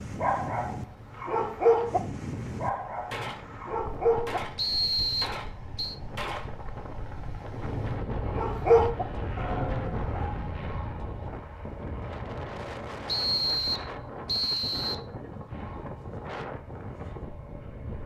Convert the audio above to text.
(no speech)